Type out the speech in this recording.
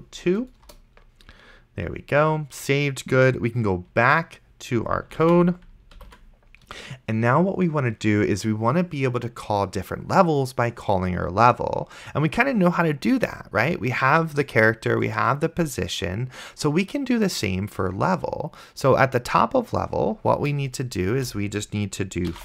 2. There we go. Saved. Good. We can go back to our code. And now what we want to do is we want to be able to call different levels by calling our level. And we kind of know how to do that, right? We have the character, we have the position, so we can do the same for level. So at the top of level, what we need to do is we just need to do